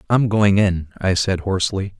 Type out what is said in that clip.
"I'm going in," I said hoarsely.